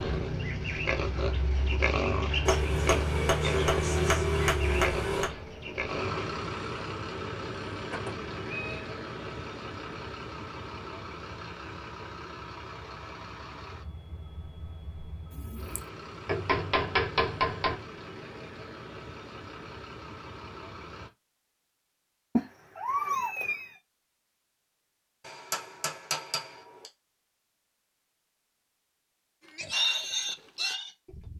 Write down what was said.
(no speech)